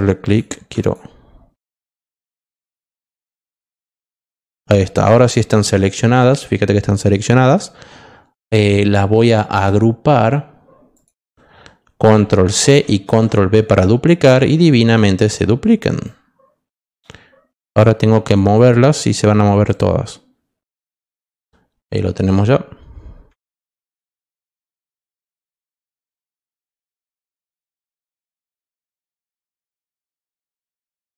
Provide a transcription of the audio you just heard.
Darle clic, quiero. Ahí está, ahora sí están seleccionadas. Fíjate que están seleccionadas. Las voy a agrupar. Control C y Control V para duplicar y divinamente se duplican. Ahora tengo que moverlas y se van a mover todas. Ahí lo tenemos ya.